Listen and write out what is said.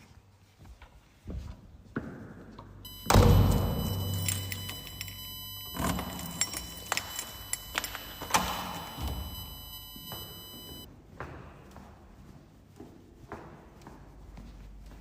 (no speech)